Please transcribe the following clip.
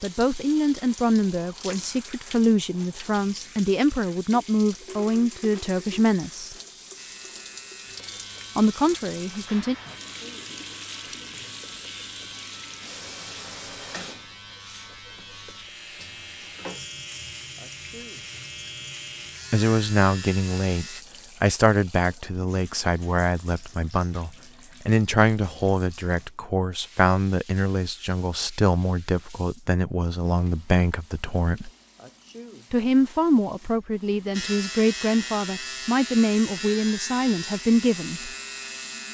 but both England and Brandenburg were in secret collusion with France, and the emperor would not move owing to the Turkish menace. On the contrary, he continued As it was now getting late, I started back to the lakeside where I had left my bundle, and in trying to hold a direct course, found the interlaced jungle still more difficult than it was along the bank of the torrent. To him, far more appropriately than to his great-grandfather, might the name of William the Silent have been given.